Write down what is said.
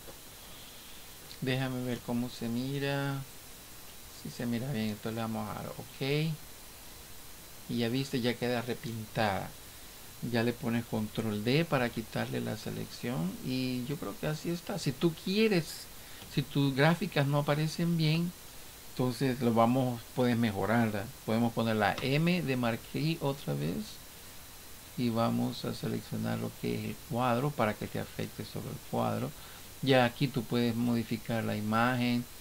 Déjame ver cómo se mira. Si se mira bien, entonces le vamos a dar OK. Y ya viste, ya queda repintada. Ya le pones control D para quitarle la selección. Y yo creo que así está. Si tú quieres, si tus gráficas no aparecen bien, entonces puedes mejorarla. Podemos poner la M de Marquee otra vez. Y vamos a seleccionar lo que es el cuadro para que te afecte sobre el cuadro. Ya aquí tú puedes modificar la imagen.